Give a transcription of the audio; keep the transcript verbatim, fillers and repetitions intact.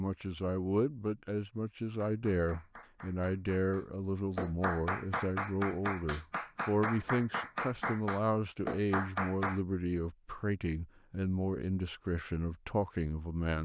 much as I would, but as much as I dare, and I dare a little the more as I grow older. For methinks custom allows to age more liberty of prating, and more indiscretion of talking of a man